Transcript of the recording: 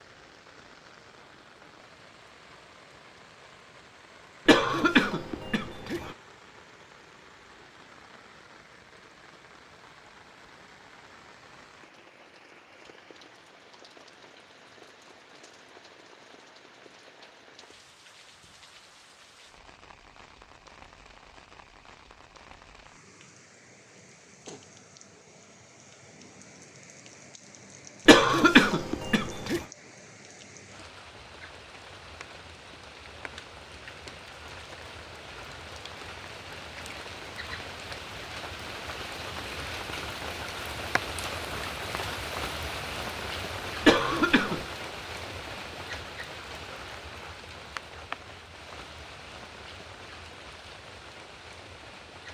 (no speech)